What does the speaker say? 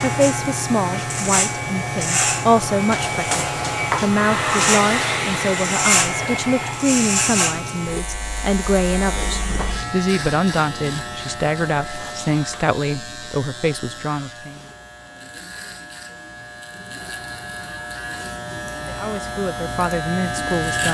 Her face was small, white and thin, also much freckled. Her mouth was large, and so were her eyes, which looked green in some light and moods, and grey in others. Busy but undaunted, she staggered out, saying stoutly, though her face was drawn with pain. They always flew at their father the minute school was done.